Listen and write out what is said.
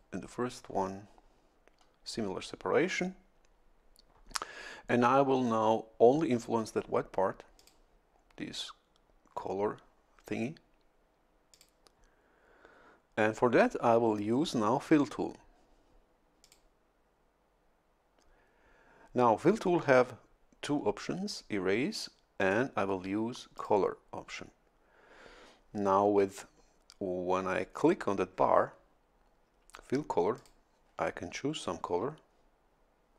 in the first one, similar separation. And I will now only influence that white part, this color thingy. And for that I will use now Fill tool. Now Fill tool have two options, erase, and I will use color option. Now when I click on that bar, fill color, I can choose some color.